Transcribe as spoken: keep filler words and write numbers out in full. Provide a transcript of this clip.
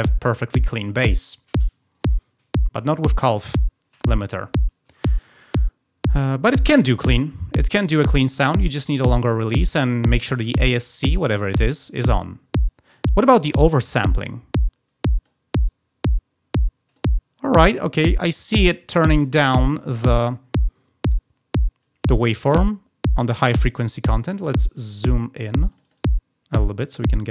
have perfectly clean bass, but not with Calf limiter. Uh, but it can do clean. It can do a clean sound. You just need a longer release and make sure the A S C, whatever it is, is on. What about the oversampling? All right, okay, I see it turning down the, the waveform on the high frequency content. Let's zoom in a little bit so we can